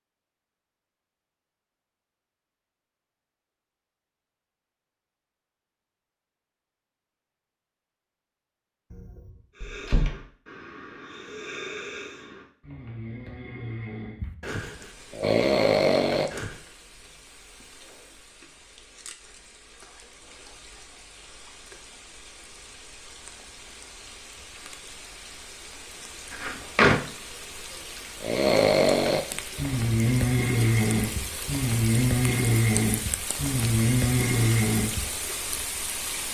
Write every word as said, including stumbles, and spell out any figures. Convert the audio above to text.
(no speech)